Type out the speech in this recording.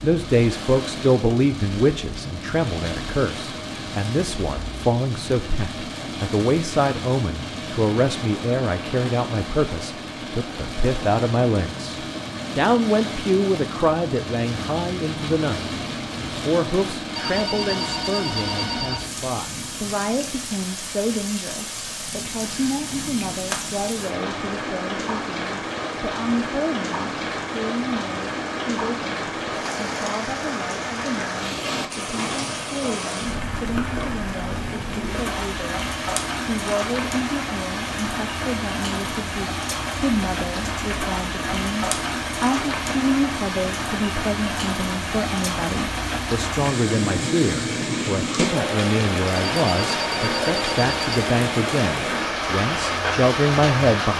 Those days folks still believed in witches and trembled at a curse, and this one, falling so peck, like a wayside omen, to arrest me ere I carried out my purpose, took the pith out of my legs. Down went Pew with a cry that rang high into the night. 4 hoofs trampled and spurned him and passed by. The riot became so dangerous that Trifina and her mother fled away to the ford of Euphrates. But on the 3rd night, hearing the noise, he woke up and saw by the light of the moon the princess Florian sitting at the window with beautiful Ager. He warbled in her ear and touched her gently with his beak. "Good mother," replied the queen, "I have too many troubles to be pleasant company for anybody." Was stronger than my fear, for I could not remain where I was, but crept back to the bank again, whence, sheltering my head behind